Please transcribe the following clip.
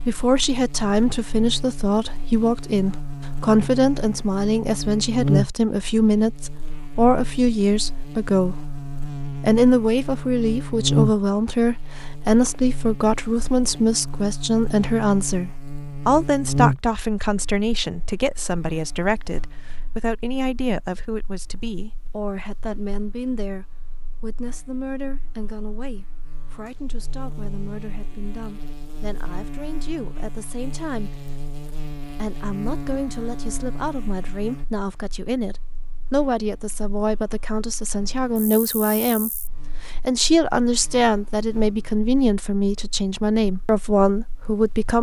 Before she had time to finish the thought, he walked in, confident and smiling as when she had left him a few minutes or a few years ago. And in the wave of relief which overwhelmed her, Annesley forgot Ruthven Smith's question and her answer. All then stalked off in consternation to get somebody as directed, without any idea of who it was to be. Or had that man been there, witnessed the murder, and gone away, frightened to stop where the murder had been done? Then I've dreamed you at the same time, and I'm not going to let you slip out of my dream now I've got you in it. Nobody at the Savoy but the Countess de Santiago knows who I am, and she'll understand that it may be convenient for me to change my name, of one who would become